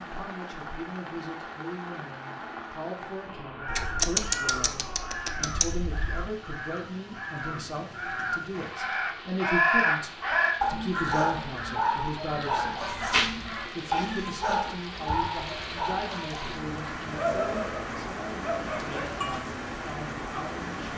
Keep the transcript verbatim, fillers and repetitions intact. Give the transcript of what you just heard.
upon which the people visit Holy Mary, called for a candle, first realized, and told him if he ever could write me and himself to do it, and if he couldn't, to keep his own counsel for his daughter's sake. If he could discuss me, I would guide him as to the